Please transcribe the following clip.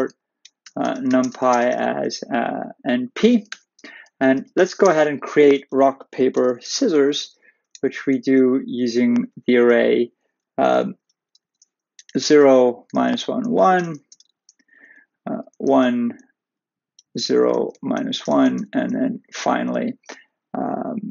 NumPy as NP. And let's go ahead and create rock, paper, scissors, which we do using the array 0, -1, 1, 1, 0, -1, and then finally